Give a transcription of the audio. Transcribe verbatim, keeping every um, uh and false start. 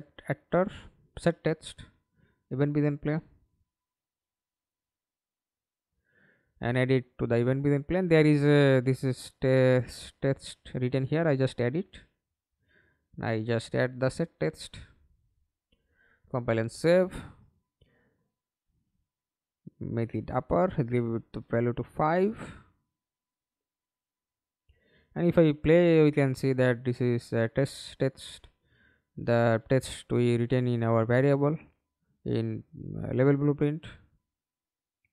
actor, set text, event begin play, and add it to the event begin play. And there is a, this is text, text written here. I just add it. I just add the set text, compile and save, make it upper, give it the value to five, and if I play, we can see that this is a test text, the text we written in our variable in uh, level blueprint.